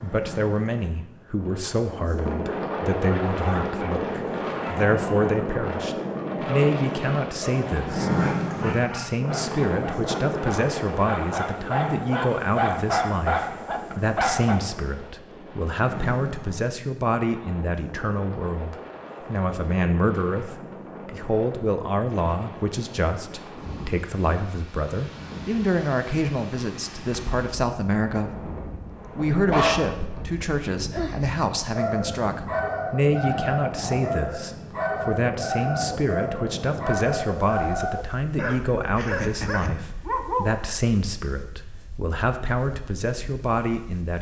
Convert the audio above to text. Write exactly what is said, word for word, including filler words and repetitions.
But there were many who were so hardened that they would not look. Therefore they perished. Nay, ye cannot say this, for that same Spirit which doth possess your bodies at the time that ye go out of this life, that same Spirit will have power to possess your body in that eternal world. Now if a man murdereth, behold, will our law, which is just, take the life of his brother? Even during our occasional visits to this part of South America, we heard of a ship, two churches, and a house having been struck. Nay, ye cannot say this, for that same Spirit which doth possess your bodies at the time that ye go out of this life, that same Spirit will have power to possess your body in that